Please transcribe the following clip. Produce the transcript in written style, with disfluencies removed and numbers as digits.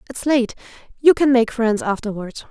It's late. You can make friends afterward.